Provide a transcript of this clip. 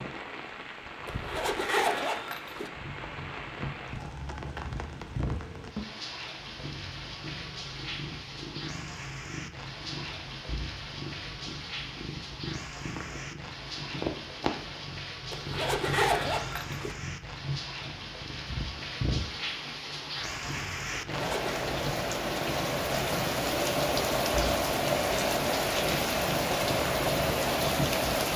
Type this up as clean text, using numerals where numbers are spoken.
(no speech)